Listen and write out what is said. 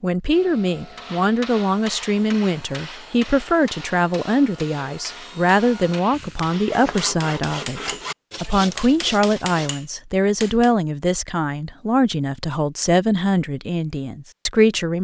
When Peter Mink wandered along a stream in winter, he preferred to travel under the ice rather than walk upon the upper side of it. Upon Queen Charlotte Islands, there is a dwelling of this kind large enough to hold 700 Indians. Screecher